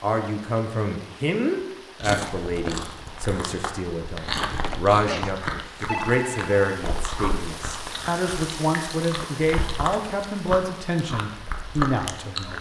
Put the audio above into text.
Are you come from him? Asked the lady. So Mr. Steele went on, rising up with a great severity and stateliness. Matters which once would have engaged all Captain Blood's attention, he now took no